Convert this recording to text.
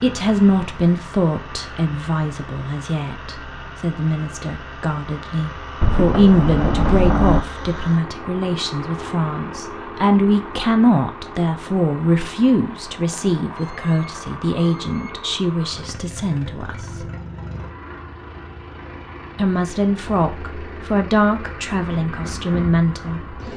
"It has not been thought advisable as yet," said the minister guardedly, "for England to break off diplomatic relations with France, and we cannot, therefore, refuse to receive with courtesy the agent she wishes to send to us." Her muslin frock, for a dark travelling costume and mantle,